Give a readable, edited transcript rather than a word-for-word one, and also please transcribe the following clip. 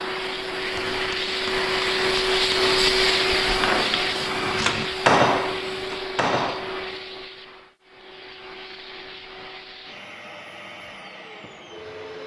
(no speech)